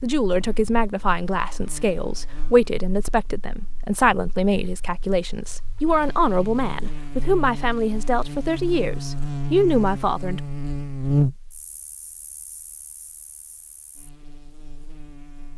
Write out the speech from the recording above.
The jeweler took his magnifying glass and scales, weighted and inspected them, and silently made his calculations. "You are an honorable man, with whom my family has dealt for 30 years. You knew my father and..."